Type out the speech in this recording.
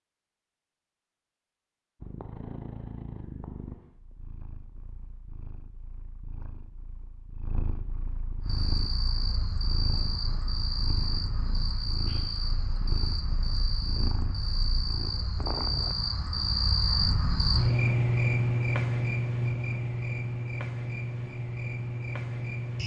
(no speech)